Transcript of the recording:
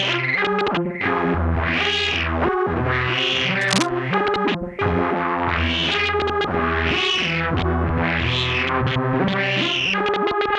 (no speech)